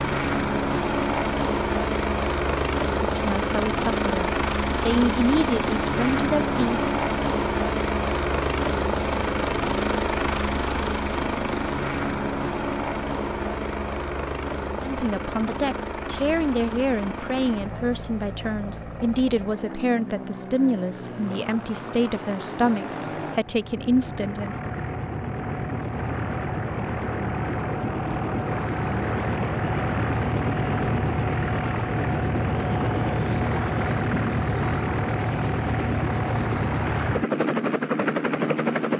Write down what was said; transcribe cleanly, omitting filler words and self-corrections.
To my fellow sufferers, they immediately sprang to their feet upon the deck, tearing their hair and praying and cursing by turns. Indeed, it was apparent that the stimulus in the empty state of their stomachs had taken instant and